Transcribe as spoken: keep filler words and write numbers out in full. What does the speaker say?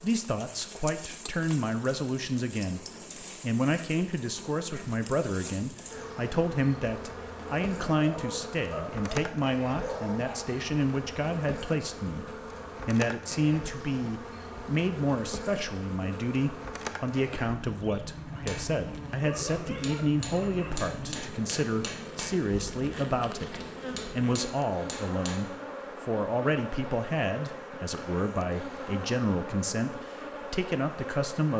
These thoughts quite turned my resolutions again, and when I came to discourse with my brother again, I told him that I inclined to stay and take my lot in that station in which God had placed me, and that it seemed to be made more especially my duty on the account of what I have said. I had set the evening wholly apart to consider seriously about it, and was all alone, for already people had, as it were by a general consent, taken up the custom